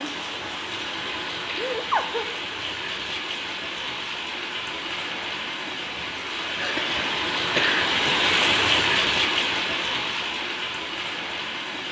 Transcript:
(no speech)